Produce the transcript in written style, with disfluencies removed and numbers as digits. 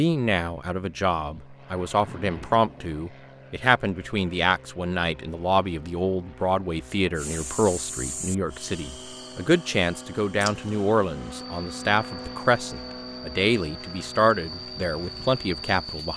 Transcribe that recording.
Being now out of a job, I was offered impromptu. It happened between the acts one night in the lobby of the old Broadway Theater near Pearl Street, New York City. A good chance to go down to New Orleans on the staff of the Crescent, a daily to be started there with plenty of capital behind.